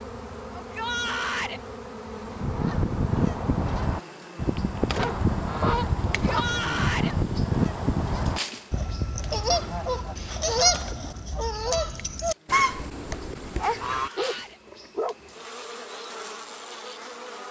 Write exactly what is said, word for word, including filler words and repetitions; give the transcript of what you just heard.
Oh God! Oh God! God!